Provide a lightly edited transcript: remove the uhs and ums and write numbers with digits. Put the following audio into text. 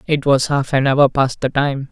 It was half an hour past the time.